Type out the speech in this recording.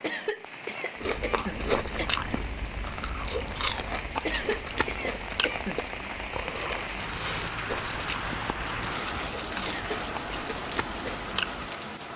(no speech)